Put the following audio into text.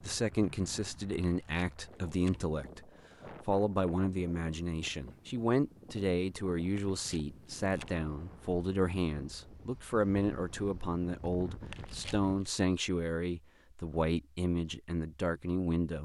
The second consisted in an act of the intellect, followed by one of the imagination. She went today to her usual seat, sat down, folded her hands, looked for a minute or two upon the old stone sanctuary, the white image, and the darkening window.